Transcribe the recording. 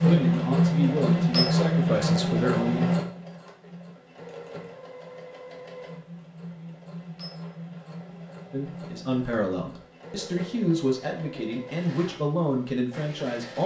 Women ought to be willing to make sacrifices for their own good. Is unparalleled. Mr. Hughes was advocating and which alone can enfranchise all